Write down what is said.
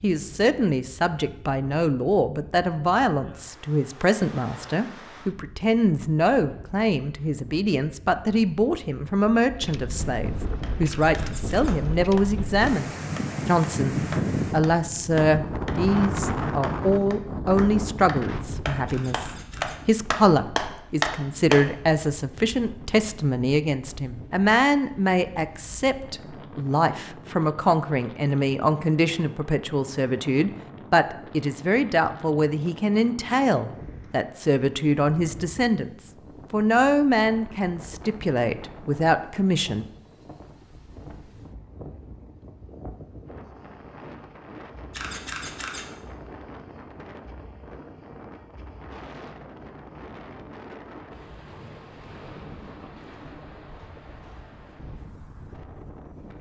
He is certainly subject by no law but that of violence to his present master, who pretends no claim to his obedience but that he bought him from a merchant of slaves, whose right to sell him never was examined. Johnson. Alas, sir, these are all only struggles for happiness. His colour is considered as a sufficient testimony against him. A man may accept life from a conquering enemy on condition of perpetual servitude, but it is very doubtful whether he can entail that servitude on his descendants, for no man can stipulate without commission.